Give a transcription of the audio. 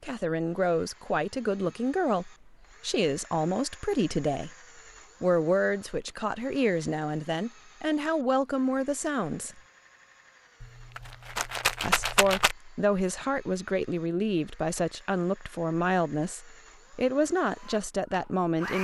Catherine grows quite a good-looking girl. She is almost pretty today," were words which caught her ears now and then, and how welcome were the sounds. As for, though his heart was greatly relieved by such unlooked-for mildness, it was not just at that moment in